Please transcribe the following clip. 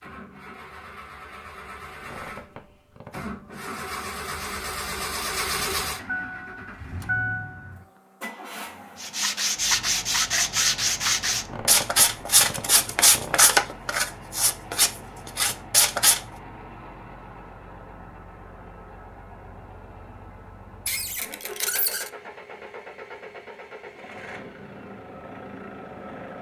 (no speech)